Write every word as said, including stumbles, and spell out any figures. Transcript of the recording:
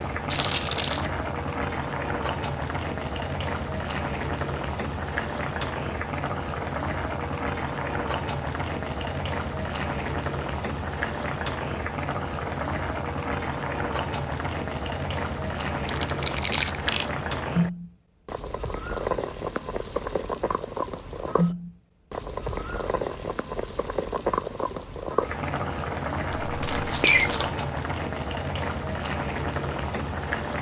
(no speech)